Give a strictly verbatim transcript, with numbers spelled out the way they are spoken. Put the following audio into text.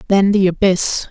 Then the abyss.